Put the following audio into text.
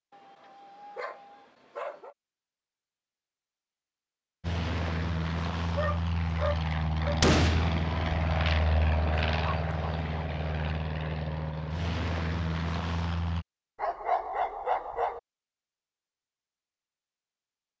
(no speech)